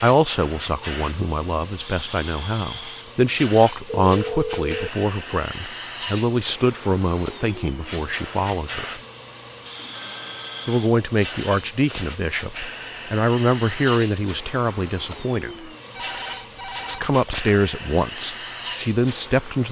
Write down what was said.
I also will succor one whom I love as best I know how." Then she walked on quickly before her friend, and Lily stood for a moment thinking before she followed her. "They were going to make the Archdeacon a bishop, and I remember hearing that he was terribly disappointed. Let's come upstairs at once." She then stepped into